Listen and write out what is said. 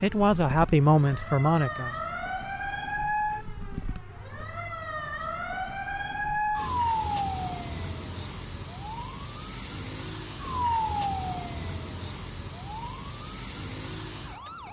It was a happy moment for Monica.